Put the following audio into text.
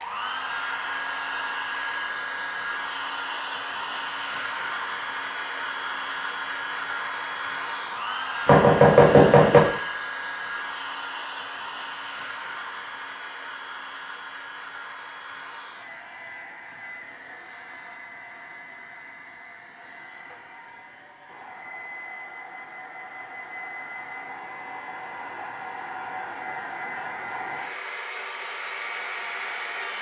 (no speech)